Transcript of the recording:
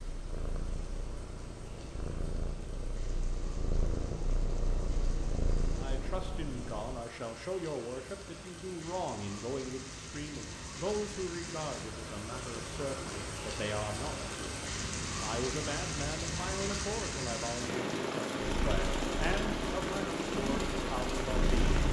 I trust in God I shall show your worship that you do wrong in going with the stream of those who regard it as a matter of certainty that they are not. I was a bad man of my own accord when I volunteered to prayer, and of my own accord,